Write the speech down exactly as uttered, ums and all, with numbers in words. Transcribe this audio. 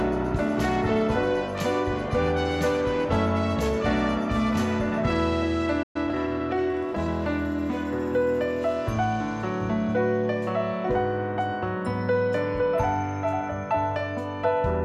(no speech)